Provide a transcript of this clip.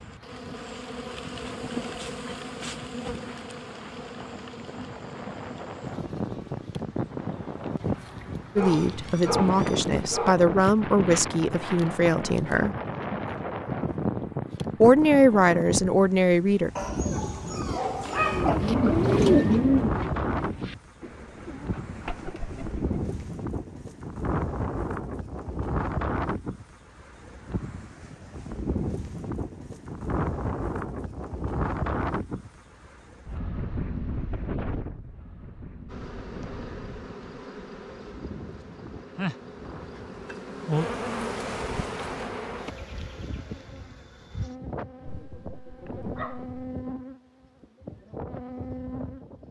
Relieved of its mawkishness by the rum or whiskey of human frailty in her. Ordinary riders and ordinary readers.